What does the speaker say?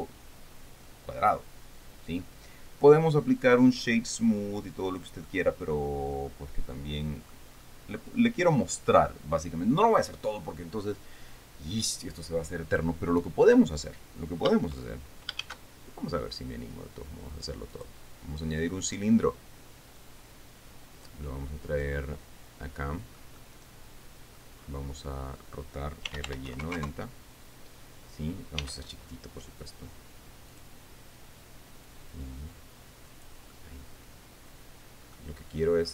cuadrado, ¿sí? Podemos aplicar un shade smooth y todo lo que usted quiera, pero porque también le quiero mostrar, básicamente. No lo voy a hacer todo porque entonces esto se va a hacer eterno, pero lo que podemos hacer, vamos a ver si me animo de todos modos a hacerlo todo. Vamos a añadir un cilindro, lo vamos a traer acá, vamos a rotar el relleno denta, ¿sí? Vamos a hacer chiquitito, por supuesto. Lo que quiero es